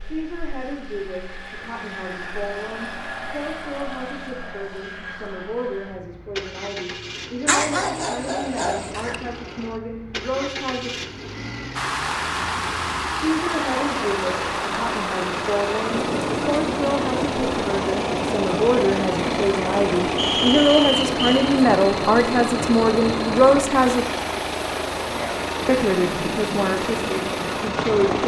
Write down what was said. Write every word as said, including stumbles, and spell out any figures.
Caesar had his visit to Cotton House's ballroom. Philip has his hip burger. Summer Border has his poison ivy. These are all the Sunday nights. Art Patrick Morgan. Rose has his... Caesar had his visit to Cotton House's ballroom. Philip has his hip burger. Summer Border has his poison ivy. Hero has his Carnegie Medal. Art has its Morgan. Rose has its... Speculative because more artistic. He chose